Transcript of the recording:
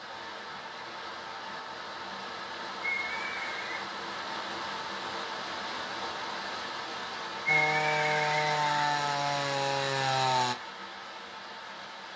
(no speech)